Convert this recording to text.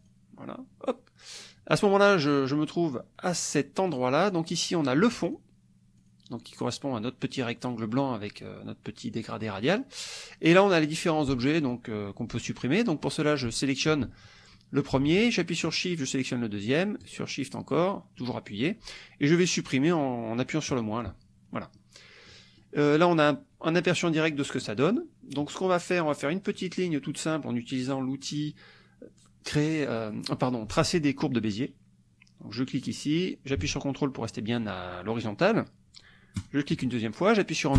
Voilà, hop. À ce moment-là, je me trouve à cet endroit-là. Donc ici, on a le fond, donc qui correspond à notre petit rectangle blanc avec notre petit dégradé radial. Et là, on a les différents objets donc qu'on peut supprimer. Donc pour cela, je sélectionne le premier, j'appuie sur Shift, je sélectionne le deuxième, sur Shift encore, toujours appuyé, et je vais supprimer en appuyant sur le moins, là. Voilà. Là, on a un aperçu en direct de ce que ça donne. Donc ce qu'on va faire, on va faire une petite ligne toute simple en utilisant l'outil tracer des courbes de Bézier. Donc je clique ici, j'appuie sur CTRL pour rester bien à l'horizontale. Je clique une deuxième fois, j'appuie sur